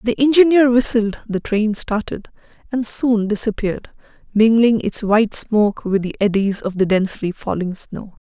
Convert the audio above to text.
The engineer whistled, the train started, and soon disappeared, mingling its white smoke with the eddies of the densely falling snow.